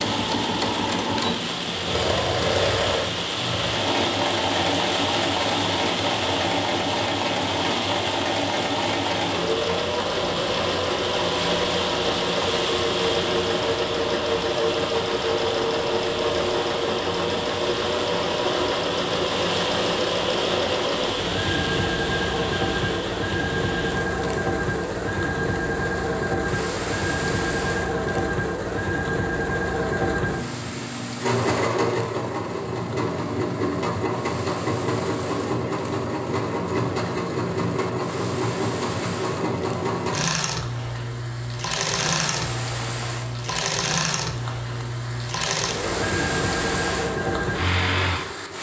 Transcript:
(no speech)